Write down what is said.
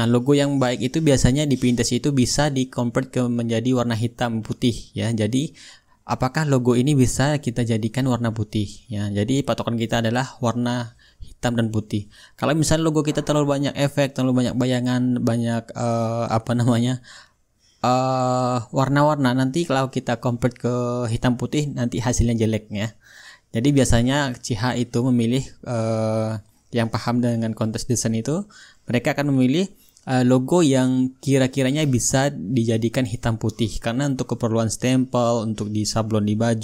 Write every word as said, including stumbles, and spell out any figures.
Nah, logo yang baik itu biasanya di Pinterest itu bisa di-convert ke menjadi warna hitam putih ya. Jadi apakah logo ini bisa kita jadikan warna putih ya. Jadi patokan kita adalah warna hitam dan putih. Kalau misalnya logo kita terlalu banyak efek, terlalu banyak bayangan, banyak uh, apa namanya uh, warna-warna, nanti kalau kita convert ke hitam putih nanti hasilnya jelek ya. Jadi biasanya C H itu memilih uh, yang paham dengan konteks desain itu, mereka akan memilih uh, logo yang kira-kiranya bisa dijadikan hitam putih, karena untuk keperluan stempel, untuk di sablon di baju